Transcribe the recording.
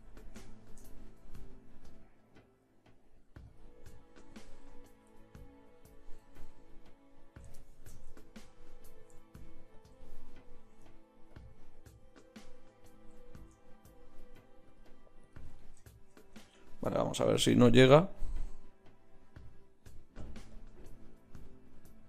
Vale, vamos a ver si no llega.